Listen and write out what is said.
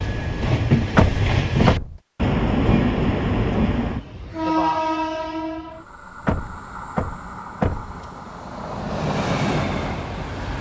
(no speech)